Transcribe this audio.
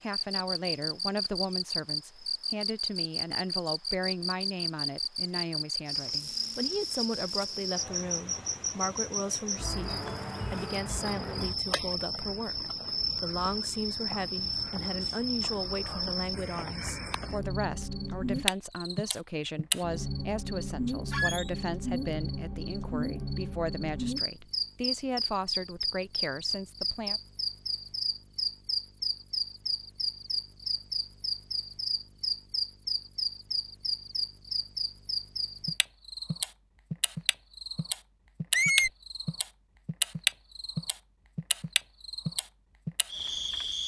Half an hour later, one of the woman servants handed to me an envelope bearing my name on it in Naomi's handwriting. When he had somewhat abruptly left the room, Margaret rose from her seat and began silently to fold up her work. The long seams were heavy and had an unusual weight for her languid arms. For the rest, our defense on this occasion was, as to essentials, what our defense had been at the inquiry before the magistrate. These he had fostered with great care since the plant